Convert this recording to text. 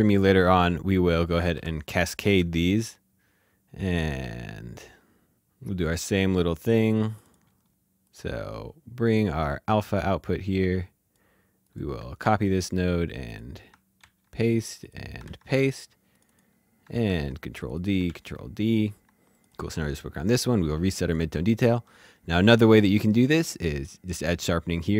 Later on, we will go ahead and cascade these, and we'll do our same little thing. So bring our alpha output here. We will copy this node and paste, and Control D. Cool. So now we'll just work on this one. We will reset our midtone detail. Now another way that you can do this is just add sharpening here.